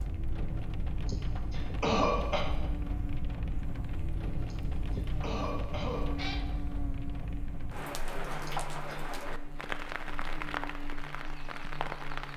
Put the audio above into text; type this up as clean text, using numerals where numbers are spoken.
(no speech)